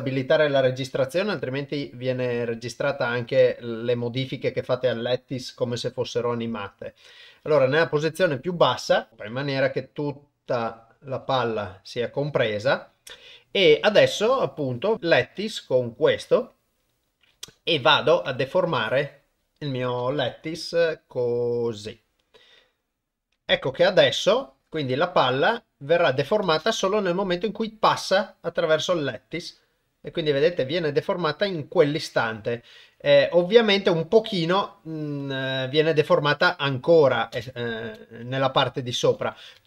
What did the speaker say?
abilitare la registrazione, altrimenti viene registrata anche le modifiche che fate al Lattice come se fossero animate. Allora, nella posizione più bassa, in maniera che tutta la palla sia compresa, e adesso appunto Lattice con questo, e vado a deformare il mio Lattice così. Ecco che adesso quindi la palla verrà deformata solo nel momento in cui passa attraverso il Lattice, e quindi vedete viene deformata in quell'istante. Ovviamente un pochino viene deformata ancora nella parte di sopra,